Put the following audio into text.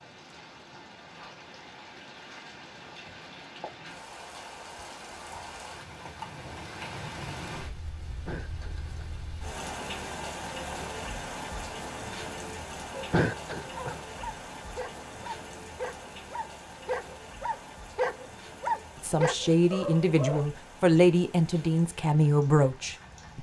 Some shady individual for Lady Enterdean's cameo brooch.